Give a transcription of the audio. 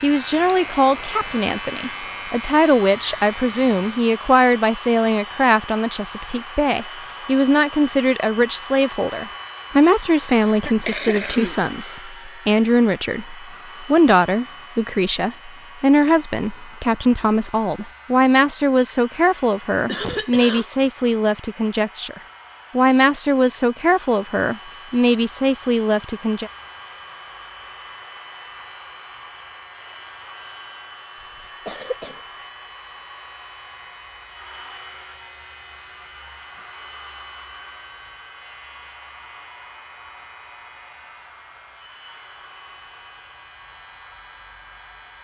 He was generally called Captain Anthony, a title which, I presume, he acquired by sailing a craft on the Chesapeake Bay. He was not considered a rich slaveholder. My master's family consisted of 2 sons, Andrew and Richard, 1 daughter, Lucretia, and her husband, Captain Thomas Auld. Why master was so careful of her may be safely left to conjecture.